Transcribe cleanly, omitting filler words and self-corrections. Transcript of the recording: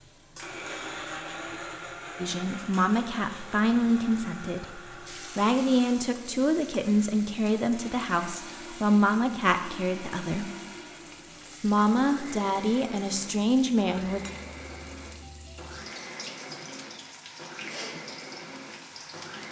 Mama Cat finally consented. Raggedy Ann took 2 of the kittens and carried them to the house, while Mama Cat carried the other. Mama, Daddy, and a strange man were